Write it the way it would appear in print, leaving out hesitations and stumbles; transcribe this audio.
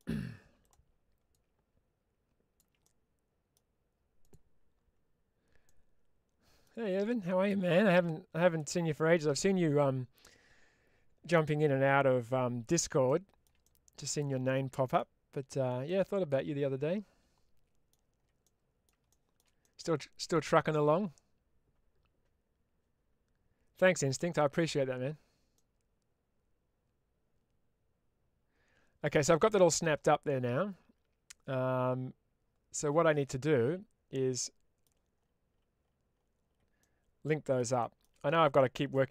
Hey Evan, how are you, man? I haven't seen you for ages. I've seen you jumping in and out of Discord. Just seen your name pop up, but yeah, I thought about you the other day. Still trucking along. Thanks, Instinct. I appreciate that, man. Okay, so I've got that all snapped up there now. So what I need to do is link those up. I know I've got to keep working